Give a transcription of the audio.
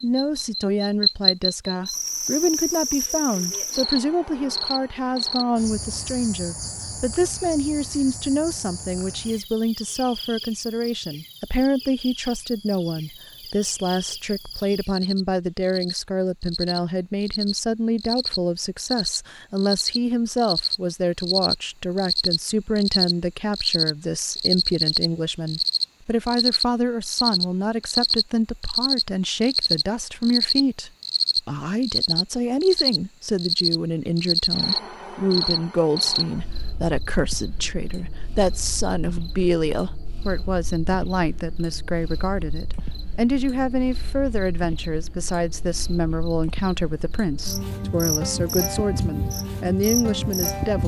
No, citoyen, replied Desgas. Reuben could not be found, so presumably his cart has gone with the stranger. But this man here seems to know something which he is willing to sell for a consideration. Apparently he trusted no one. This last trick played upon him by the daring Scarlet Pimpernel had made him suddenly doubtful of success, unless he himself was there to watch, direct, and superintend the capture of this impudent Englishman. But if either father or son will not accept it, then depart, and shake the dust from your feet. I did not say anything, said the Jew in an injured tone. Reuben Goldstein, that accursed traitor, that son of Belial. For it was in that light that Miss Grey regarded it. And did you have any further adventures besides this memorable encounter with the prince? Royalists are good swordsmen, and the Englishman is devil